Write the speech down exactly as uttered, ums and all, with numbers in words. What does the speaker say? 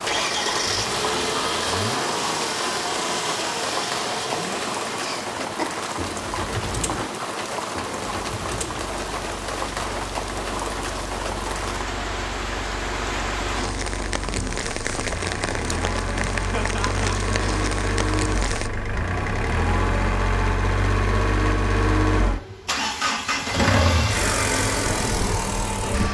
(no speech)